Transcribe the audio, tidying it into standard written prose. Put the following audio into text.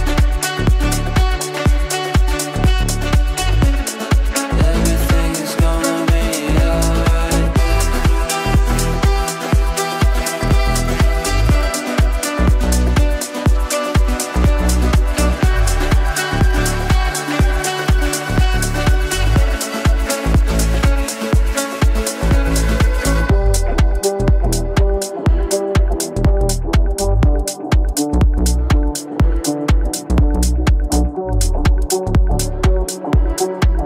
(no speech)